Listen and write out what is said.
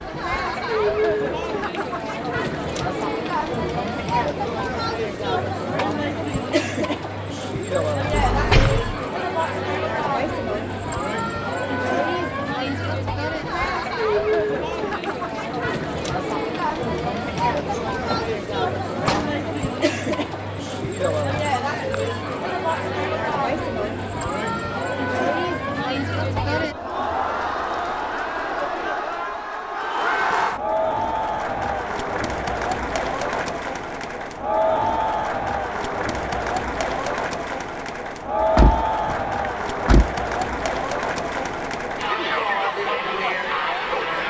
(no speech)